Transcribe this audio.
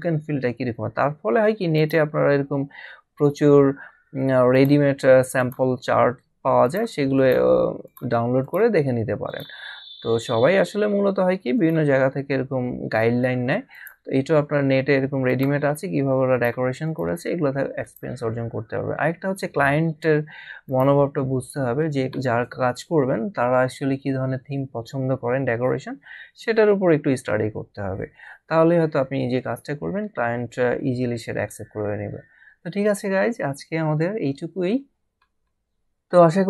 Look and ফিলটা কীরকম। তার ফলে হয় কি নেটে আপনারা এরকম প্রচুর রেডিমেড স্যাম্পল চার্ট পাওয়া যায়, সেগুলো ডাউনলোড করে দেখে নিতে পারেন। তো সবাই আসলে মূলত হয় কি বিভিন্ন জায়গা থেকে এরকম গাইডলাইন নেয়। তো এইটাও আপনার নেটে এরকম রেডিমেড আছে, কীভাবে ওরা ডেকোরেশন করেছে এগুলো এক্সপিরিয়েন্স অর্জন করতে হবে। আরেকটা হচ্ছে ক্লায়েন্টের মনোভাবটা বুঝতে হবে, যে যার কাজ করবেন তারা অ্যাকচুয়ালি কী ধরনের থিম পছন্দ করেন ডেকোরেশন, সেটার উপর একটু স্টাডি করতে হবে। তাহলে হয়তো আপনি যে কাজটা করবেন ক্লায়েন্ট ইজিলি সেটা অ্যাকসেপ্ট করে নেবে। তো ঠিক আছে গাইজ, আজকে আমাদের এইটুকুই। তো আশা